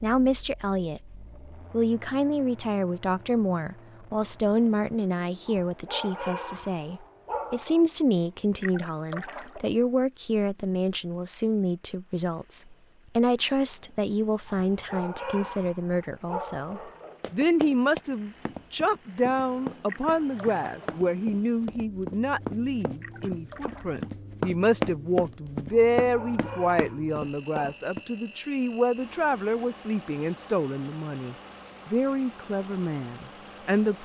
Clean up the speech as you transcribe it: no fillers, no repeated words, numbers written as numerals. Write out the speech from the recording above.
Now, Mr. Elliot, will you kindly retire with Dr. Moore, while Stone, Martin, and I hear what the Chief has to say? It seems to me," continued Holland, "that your work here at the mansion will soon lead to results, and I trust that you will find time to consider the murder also." Then he must have jumped down upon the grass where he knew he would not leave any footprint. He must have walked very quietly on the grass up to the tree where the traveler was sleeping and stolen the money. Very clever man. And the